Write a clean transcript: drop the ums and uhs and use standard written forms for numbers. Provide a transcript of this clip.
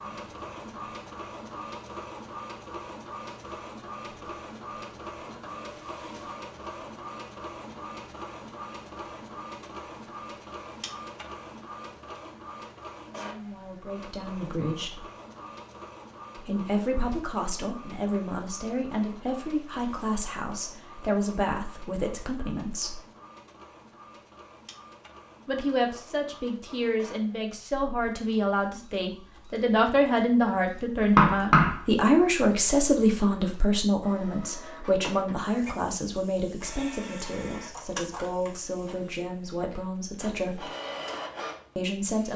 Meanwhile, break down the bridge. In every public hostel, in every monastery, and in every high-class house, there was a bath with its accompaniments. But he wept such big tears and begged so hard to be allowed to stay that the doctor hadn't the heart to turn him out. The Irish were excessively fond of personal ornaments, which among the higher classes were made of expensive materials, such as gold, silver, gems, white bronze, etc. Occasion sent